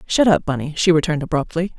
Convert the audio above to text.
"Shut up, Bunny," she returned abruptly.